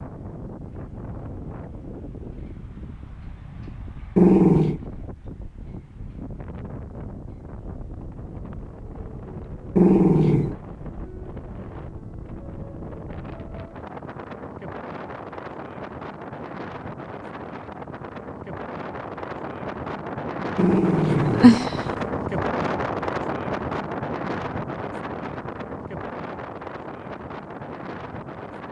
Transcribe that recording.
(no speech)